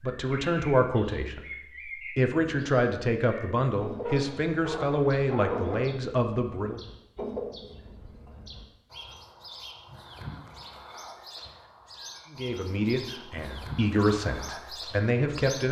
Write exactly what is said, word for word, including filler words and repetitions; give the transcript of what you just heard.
But to return to our quotation. If Richard tried to take up the bundle, his fingers fell away like the legs of the brittle. Gave immediate and eager assent, and they have kept it